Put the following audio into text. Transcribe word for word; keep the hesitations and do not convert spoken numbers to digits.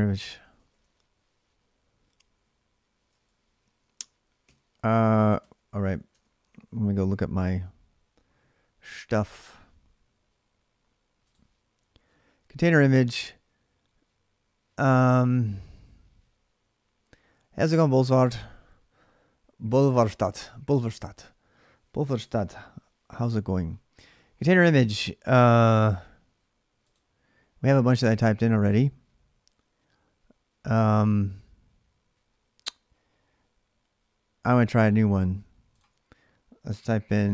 Uh, all right. Let me go look at my stuff. Container image. Um, Herzogenaar Boulevard. Boulevardstad. Boulevardstad. Boulevardstad. How's it going? Container image. Uh, we have a bunch that I typed in already. Um, I'm going to try a new one. Let's type in